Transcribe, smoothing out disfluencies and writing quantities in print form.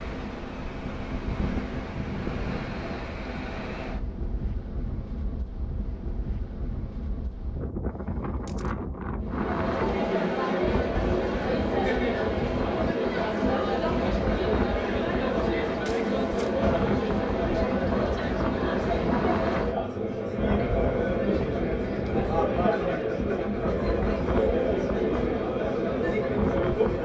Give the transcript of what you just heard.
(no speech)